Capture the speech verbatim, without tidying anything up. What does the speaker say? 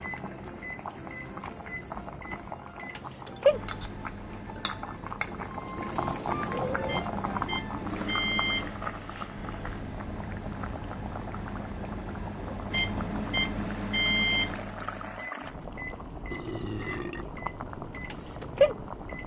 Good. Good.